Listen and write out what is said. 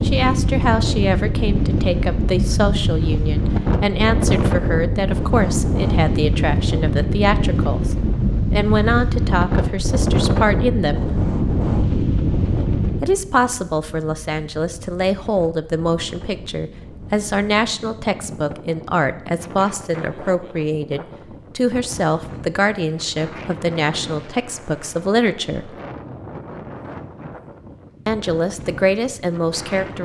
She asked her how she ever came to take up the social union, and answered for her that of course it had the attraction of the theatricals, and went on to talk of her sister's part in them. It is possible for Los Angeles to lay hold of the motion picture as our national textbook in art as Boston appropriated to herself the guardianship of the national textbooks of literature. Los Angeles, the greatest and most characteristic